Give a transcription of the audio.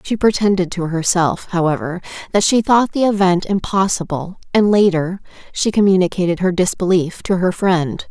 She pretended to herself, however, that she thought the event impossible, and later, she communicated her disbelief to her friend.